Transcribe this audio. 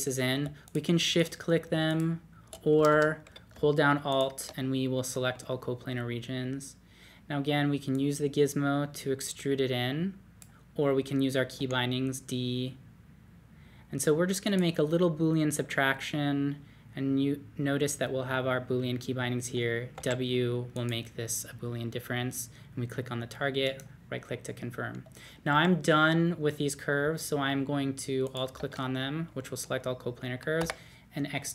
in, we can shift click them or hold down Alt and we will select all coplanar regions. Now again, we can use the gizmo to extrude it in, or we can use our key bindings D. And so we're just going to make a little Boolean subtraction, and you notice that we'll have our Boolean key bindings here. W will make this a Boolean difference, and we click on the target, right click to confirm. Now I'm done with these curves, so I'm going to Alt click on them, which will select all coplanar curves, and X